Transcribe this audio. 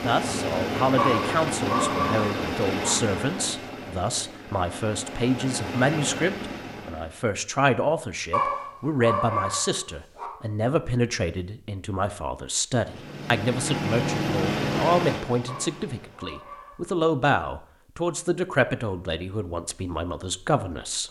Thus, all holiday councils were held with old servants. Thus, my first pages of manuscript, when I first tried authorship, were read by my sister, and never penetrated into my father's study. Magnificent merchant lord Ahmed pointed significantly, with a low bow, towards the decrepit old lady who had once been my mother's governess.